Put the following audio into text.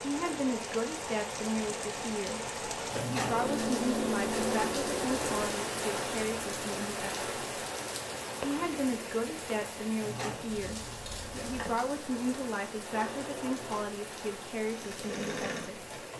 He had been as good as death for nearly 50 years. He thought was continued life exactly the same qualities he had carried with him in his efforts. He had been as good as dead for nearly 50 years, but he brought with him into life exactly the same qualities he had carried with him in his efforts.